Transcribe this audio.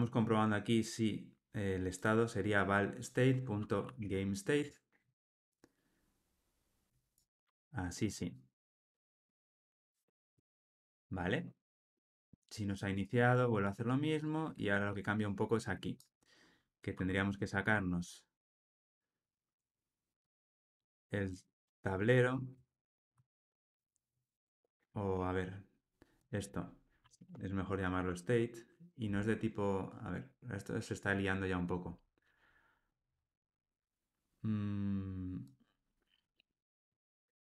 Estamos comprobando aquí si el estado sería val_state.gameState. Así sí. Vale. Si nos ha iniciado, vuelve a hacer lo mismo y ahora lo que cambia un poco es aquí, que tendríamos que sacarnos el tablero, o a ver, esto es mejor llamarlo state y no es de tipo, a ver, esto se está liando ya un poco.